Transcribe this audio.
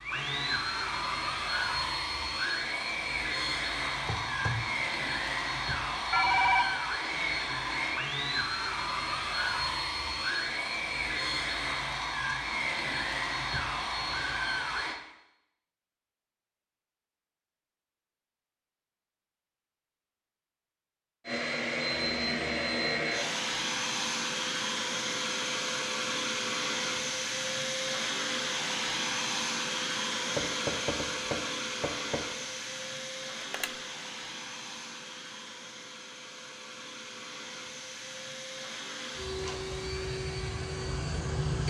(no speech)